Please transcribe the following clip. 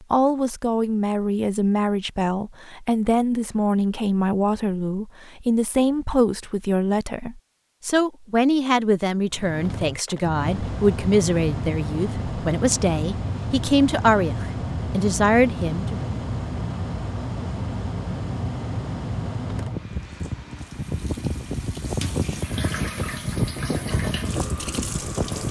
All was going merry as a marriage bell, and then this morning came my Waterloo, in the same post with your letter. So when he had with them returned, thanks to God, who had commiserated their youth, when it was day, he came to Arioch, and desired him to...